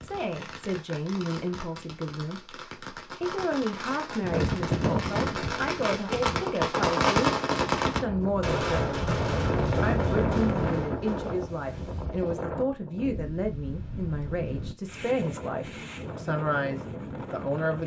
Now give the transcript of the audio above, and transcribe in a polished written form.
"Say," said Jane in an impulse of goodwill, "if you're only half married to Mr. Courthope, I'd go the whole figure if I was you. I've done more than so. I've ridden him within an inch of his life, and it was the thought of you that led me, in my rage, to spare his life." Sunrise, the owner of the